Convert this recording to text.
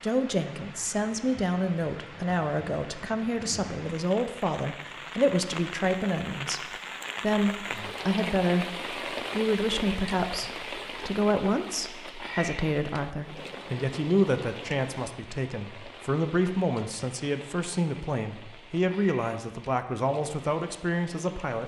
Joe Jenkins sends me down a note an hour ago to come here to supper with his old father, and it was to be tripe and onions. Then I had better. You would wish me, perhaps, to go at once? Hesitated Arthur. And yet he knew that that chance must be taken, for in the brief moments since he had first seen the plane, he had realized that the Black was almost without experience as a pilot